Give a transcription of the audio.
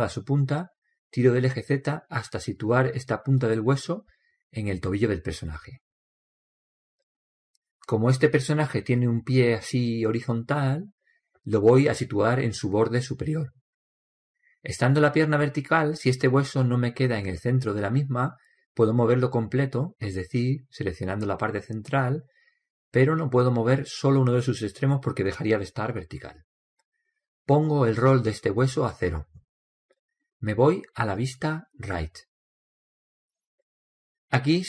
a su punta, tiro del eje Z hasta situar esta punta del hueso en el tobillo del personaje. Como este personaje tiene un pie así horizontal, lo voy a situar en su borde superior. Estando la pierna vertical, si este hueso no me queda en el centro de la misma, puedo moverlo completo, es decir, seleccionando la parte central, pero no puedo mover solo uno de sus extremos porque dejaría de estar vertical. Pongo el roll de este hueso a 0. Me voy a la vista right. Aquí